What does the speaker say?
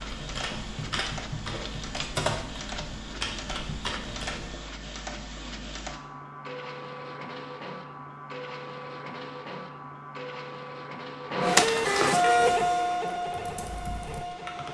(no speech)